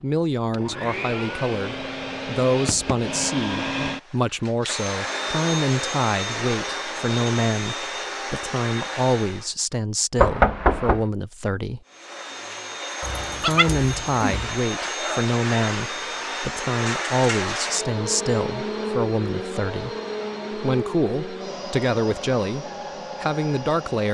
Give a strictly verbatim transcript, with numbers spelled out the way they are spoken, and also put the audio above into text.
Mill yarns are highly colored. Those spun at sea, much more so. Time and tide wait for no man, but time always stands still for a woman of thirty. Time and tide wait for no man, but time always stands still for a woman of thirty. When cool, together with jelly, having the dark layer